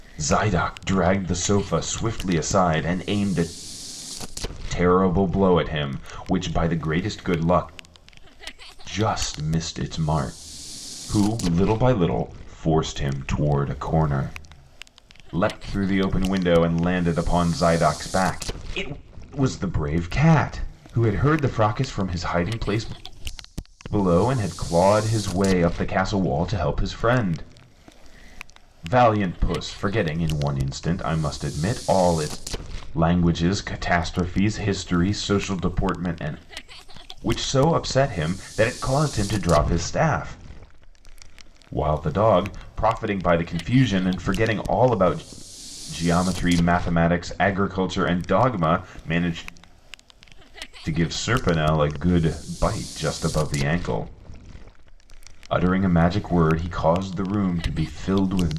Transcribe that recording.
Zydok dragged the sofa swiftly aside and aimed a terrible blow at him, which by the greatest good luck just missed its mark, who, little by little, forced him toward a corner, leapt through the open window and landed upon Zydok's back. It was the brave cat, who had heard the fracas from his hiding place below and had clawed his way up the castle wall to help his friend. Valiant puss, forgetting in one instant, I must admit, all its languages, catastrophes, history, social deportment, and which so upset him that it caused him to drop his staff. While the dog, profiting by the confusion and forgetting all about geometry, mathematics, agriculture, and dogma, managed to give Serponel a good bite just above the ankle. Uttering a magic word, he caused the room to be filled with